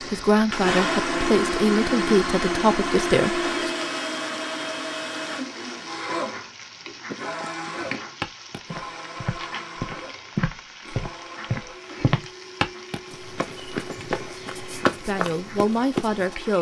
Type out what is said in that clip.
His grandfather had placed a little gate at the top of the stair. Daniel, while my father appealed